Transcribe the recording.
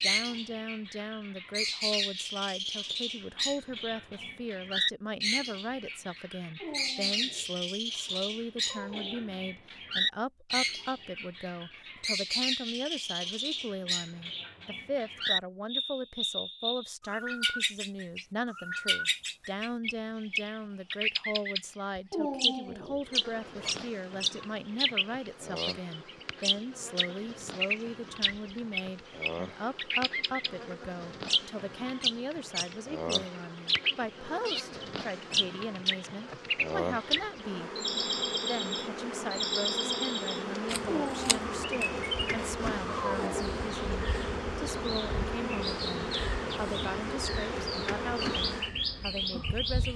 Down, down, down the great hole would slide till Katy would hold her breath with fear lest it might never right itself again. Then, slowly, slowly the turn would be made, and up, up, up it would go, till the cant on the other side was equally alarming. The fifth brought a wonderful epistle full of startling pieces of news, none of them true. Down, down, down the great hole would slide till Katy would hold her breath with fear lest it might never right itself again. Then, slowly, slowly the turn would be made, and up, up, up it would go, till the cant on the other side was equally alarming. "By post!" cried Katy in amazement. "Why, how can that be?" Then, catching sight of Rose's handwriting on the envelope, she understood, and smiled at her own simplicity. To school and came home again. How they got into scrapes and got out of them. How they made good resolutions.